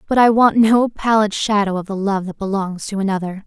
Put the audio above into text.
but I want no pallid shadow of the love that belongs to another.